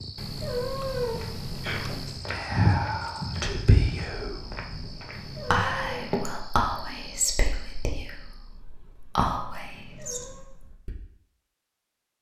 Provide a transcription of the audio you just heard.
Dare to be you. I will always be with you. Always.